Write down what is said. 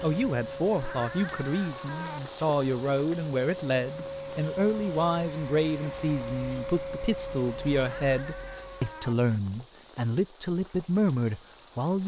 Oh, you had forethought, you could reason, and saw your road and where it led, and early, wise, and brave in season, put the pistol to your head. If to learn, and lip to lip it murmured, while